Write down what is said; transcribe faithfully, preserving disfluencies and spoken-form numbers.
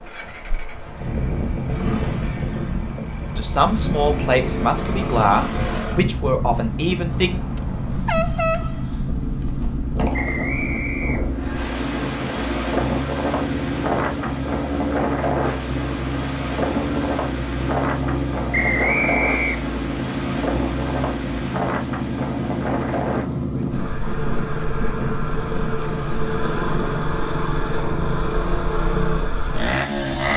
To some small plates of Muscovy glass, which were of an even thick